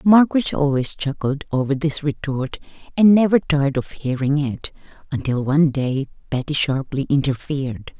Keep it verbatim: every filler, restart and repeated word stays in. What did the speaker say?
Margaret always chuckled over this retort and never tired of hearing it, until one day Betty sharply interfered.